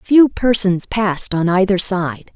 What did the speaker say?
Few persons passed on either side.